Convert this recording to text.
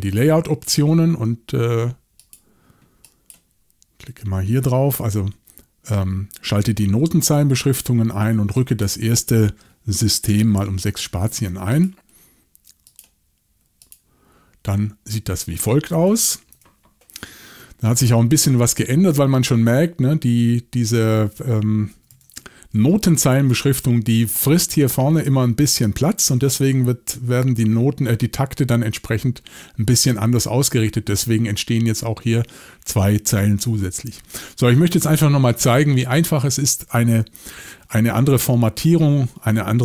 Layout-Optionen und klicke mal hier drauf. Also schalte die Notenzeilenbeschriftungen ein und rücke das erste System mal um 6 Spazien ein. Dann sieht das wie folgt aus. Da hat sich auch ein bisschen was geändert, weil man schon merkt, ne, diese Notenzeilenbeschriftung, die frisst hier vorne immer ein bisschen Platz und deswegen werden die Takte dann entsprechend ein bisschen anders ausgerichtet. Deswegen entstehen jetzt auch hier 2 Zeilen zusätzlich. So, ich möchte jetzt einfach nochmal zeigen, wie einfach es ist, eine andere Formatierung, eine andere